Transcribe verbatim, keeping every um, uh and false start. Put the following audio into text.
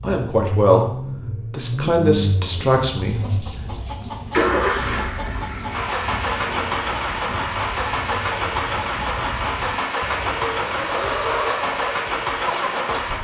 I am quite well. This kindness distracts me.